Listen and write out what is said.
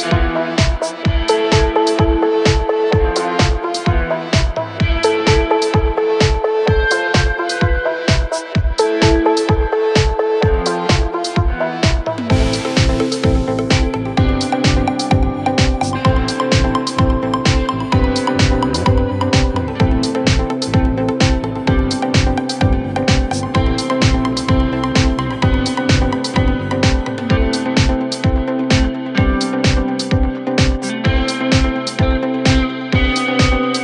(no speech)